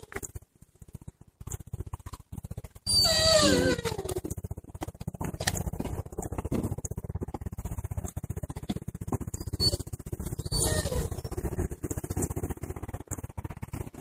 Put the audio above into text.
(no speech)